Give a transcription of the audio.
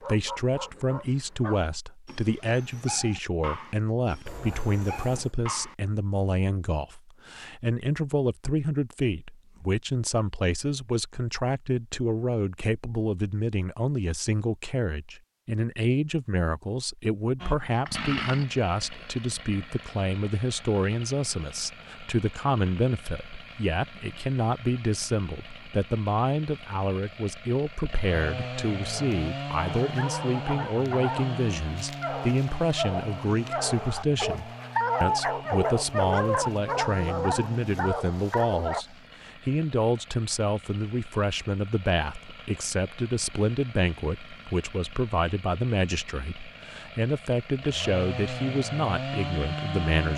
They stretched from east to west to the edge of the seashore and left between the precipice and the Malayan Gulf, an interval of 300 feet, which in some places was contracted to a road capable of admitting only a single carriage. In an age of miracles, it would perhaps be unjust to dispute the claim of the historian Zosimus to the common benefit, yet it cannot be dissembled that the mind of Alaric was ill prepared to receive, either in sleeping or waking visions, the impression of Greek superstition. Hence, with a small and select train was admitted within the walls. He indulged himself in the refreshment of the bath, accepted a splendid banquet, which was provided by the magistrate, and affected to show that he was not ignorant of the manners